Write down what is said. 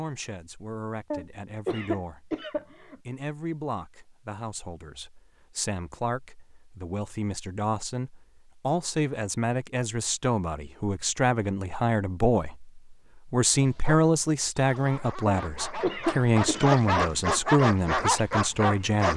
Storm sheds were erected at every door. In every block, the householders, Sam Clark, the wealthy Mr. Dawson, all save asthmatic Ezra Stowbody, who extravagantly hired a boy, were seen perilously staggering up ladders, carrying storm windows and screwing them to second-story jambs.